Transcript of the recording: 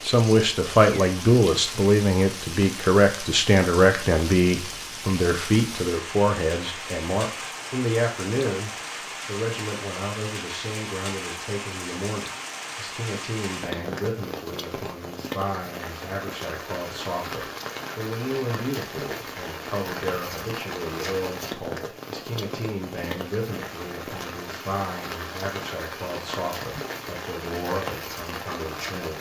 Some wish to fight like duelists, believing it to be correct to stand erect and be from their feet to their foreheads and march. In the afternoon, the regiment went out over the same ground it had taken in the morning. His canteen banged rhythmically upon his thigh, and his haversack called softly. They were new and beautiful, and Caldera habitually hailed cold. His canteen banged rhythmically upon his thigh, and his haversack called softly, like the roar of an uncovered train.